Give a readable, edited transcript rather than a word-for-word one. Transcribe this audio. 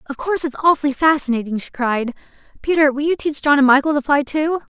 Of course, it's awfully fascinating, she cried. Peter, will you teach John and Michael to fly too?